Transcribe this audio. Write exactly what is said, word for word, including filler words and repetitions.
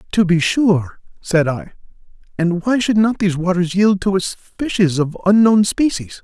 "To be sure," said I. "And why should not these waters yield to us fishes of unknown species?"